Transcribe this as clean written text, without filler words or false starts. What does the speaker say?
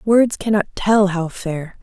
Words cannot tell how fair.